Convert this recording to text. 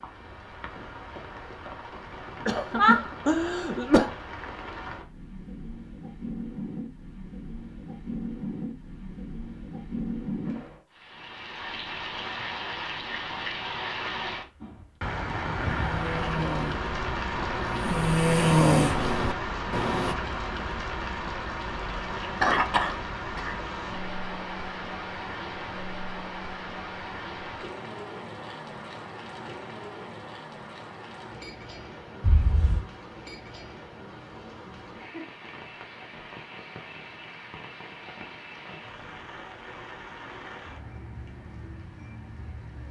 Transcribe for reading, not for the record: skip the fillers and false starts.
(no speech)